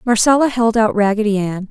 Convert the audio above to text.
Marcella held out Raggedy Ann,